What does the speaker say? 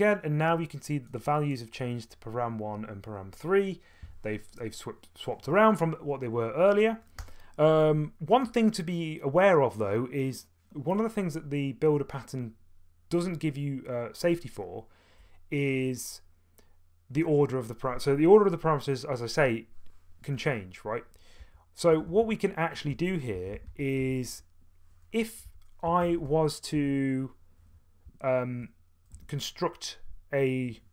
again, and now you can see that the values have changed to param 1 and param 3. They've swapped around from what they were earlier. One thing to be aware of though is one of the things that the builder pattern doesn't give you safety for is the order of the parameters. So the order of the parameters, as I say, can change, right? So what we can actually do here is, if I was to construct a